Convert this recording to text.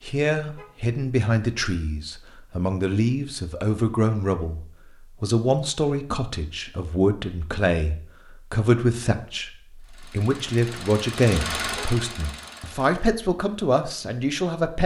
Here, hidden behind the trees, among the leaves of overgrown rubble, was a one-story cottage of wood and clay, covered with thatch, in which lived Roger Gale, postman. 5 pence will come to us, and you shall have a